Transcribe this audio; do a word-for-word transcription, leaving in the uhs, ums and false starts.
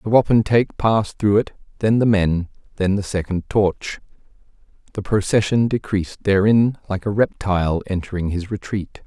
The wapentake passed through it, then the men, then the second torch. The procession decreased therein like a reptile entering his retreat.